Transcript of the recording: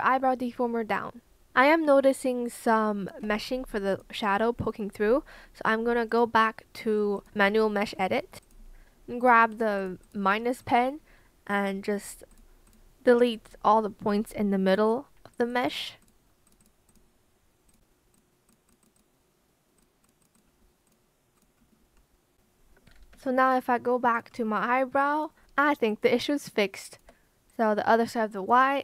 eyebrow deformer down. I am noticing some meshing for the shadow poking through, so I'm going to go back to manual mesh edit and grab the minus pen and just delete all the points in the middle of the mesh. So now if I go back to my eyebrow, I think the issue is fixed. So the other side of the Y